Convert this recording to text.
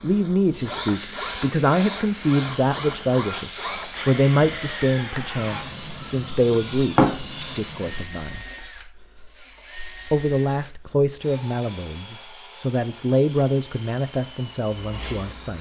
Leave me to speak, because I have conceived that which thou wishest, for they might disdain perchance, since they would bleak discourse of thine. Over the last cloister of Malebolge, so that its lay brothers could manifest themselves unto our sight,